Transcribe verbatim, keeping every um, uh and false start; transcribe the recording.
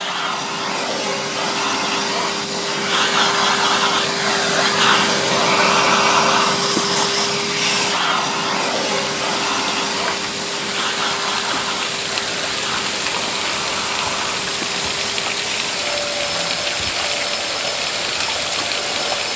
(no speech)